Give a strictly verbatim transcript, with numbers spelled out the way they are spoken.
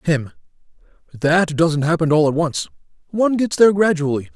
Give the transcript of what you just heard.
Him. That doesn't happen all at once. One gets there gradually.